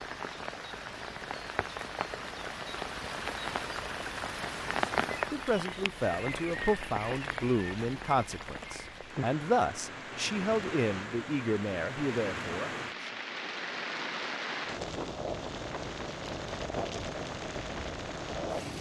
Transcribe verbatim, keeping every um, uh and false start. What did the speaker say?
He presently fell into a profound gloom in consequence, and thus she held in the eager mare, who therefore